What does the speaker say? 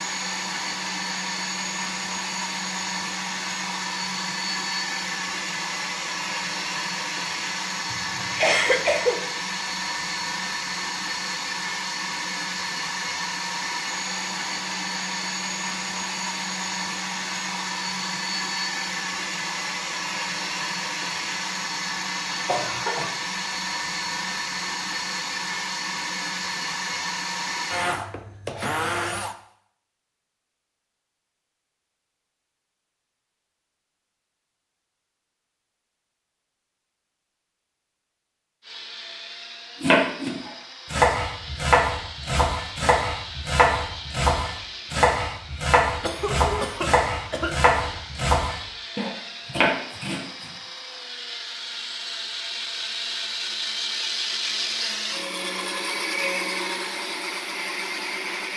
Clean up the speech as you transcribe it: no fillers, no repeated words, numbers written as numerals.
(no speech)